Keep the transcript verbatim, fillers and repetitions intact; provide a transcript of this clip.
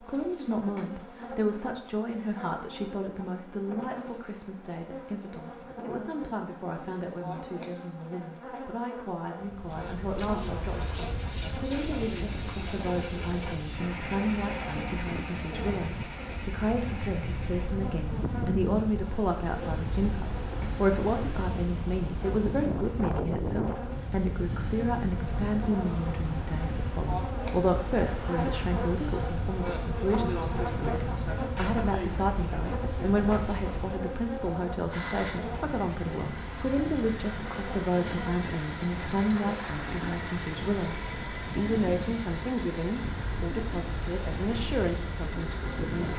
Celine did not mind. There was such joy in her heart that she thought it the most delightful Christmas day that ever dawned. It was some time before I found out where my two gentlemen were living, but I inquired and inquired until at last I dropped the question. Philida lived just across the road from Einstein's in a tiny white house behind some huge villas. The craze for drink had seized him again, and he ordered me to pull up outside a gin palace, or if it wasn't Aunt Benny's meaning, it was a very good meaning in itself, and it grew clearer and expanded in meaning during the days that followed, although at first Clorinda shrank a little from some of the conclusions to which we led. I had a map beside me, though, and when once I had spotted the principal hotels and stations, I got on pretty well. Clorinda lived just across the road from Aunt Benny in a tiny white house behind some huge villas. You were noting something given or deposited as an assurance of something to be given.